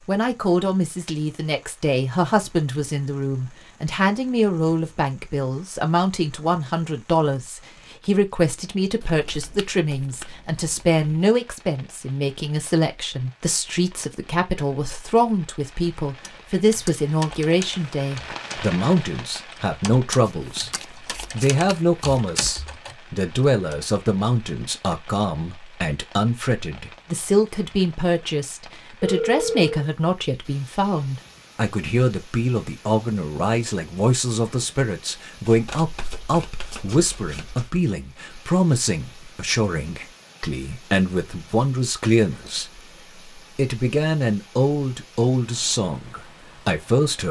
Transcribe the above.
When I called on Mrs. Lee the next day, her husband was in the room, and handing me a roll of bank bills amounting to $100, he requested me to purchase the trimmings and to spare no expense in making a selection. The streets of the capital were thronged with people, for this was Inauguration Day. The mountains have no troubles. They have no commerce. The dwellers of the mountains are calm and unfretted. The silk had been purchased, but a dressmaker had not yet been found. I could hear the peal of the organ arise like voices of the spirits, going up, up, whispering, appealing, promising, assuring, and with wondrous clearness. It began an old, old song I first heard